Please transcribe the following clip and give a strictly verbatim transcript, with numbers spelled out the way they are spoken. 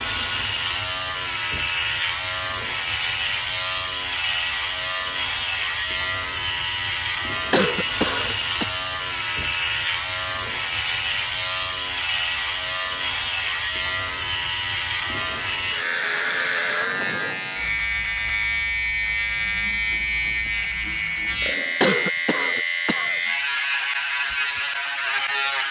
(no speech)